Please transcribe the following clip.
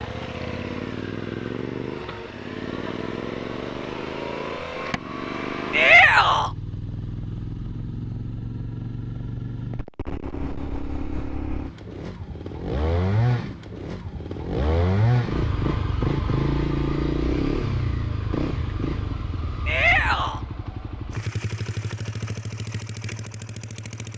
(no speech)